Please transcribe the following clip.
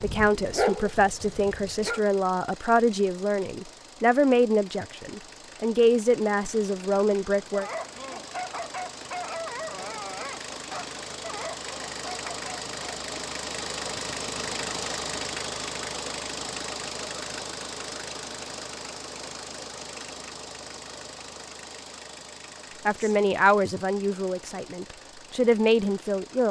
The Countess, who professed to think her sister-in-law a prodigy of learning, never made an objection, and gazed at masses of Roman brickwork after many hours of unusual excitement should have made him feel ill.